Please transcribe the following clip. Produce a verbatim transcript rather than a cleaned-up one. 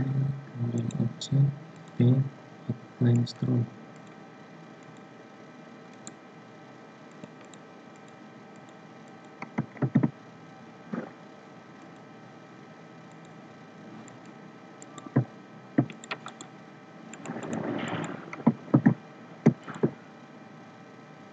kemudian objek B outline stroke.